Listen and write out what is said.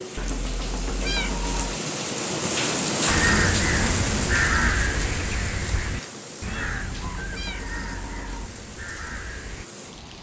(no speech)